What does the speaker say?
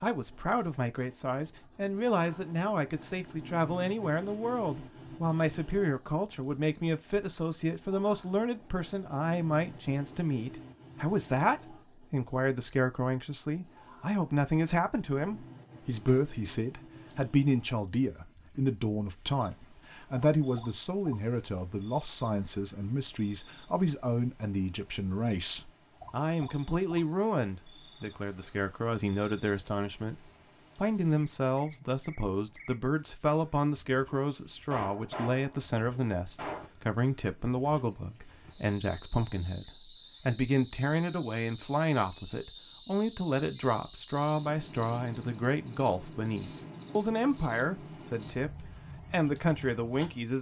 I was proud of my great size, and realized that now I could safely travel anywhere in the world, while my superior culture would make me a fit associate for the most learned person I might chance to meet." "How is that?" inquired the Scarecrow anxiously. "I hope nothing has happened to him." His birth, he said, had been in Chaldea, in the dawn of time, and that he was the sole inheritor of the lost sciences and mysteries of his own and the Egyptian race. "I am completely ruined," declared the Scarecrow as he noted their astonishment. Finding themselves thus opposed, the birds fell upon the Scarecrow's straw which lay at the center of the nest, covering Tip and the Wogglebug and Jack's Pumpkinhead, and began tearing it away and flying off with it, only to let it drop straw by straw into the great gulf beneath. "An empire," said Tip, "and the country of the Winkies is